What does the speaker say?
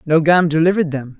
No GAM delivered them.